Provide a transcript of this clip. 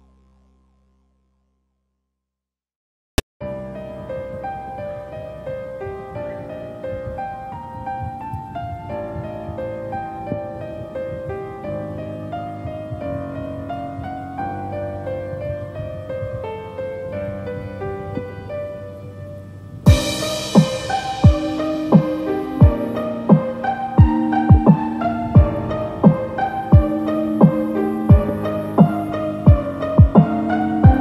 (no speech)